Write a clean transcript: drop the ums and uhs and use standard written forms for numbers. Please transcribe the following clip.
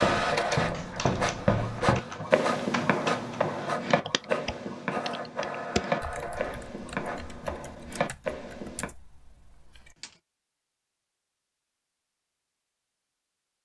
(no speech)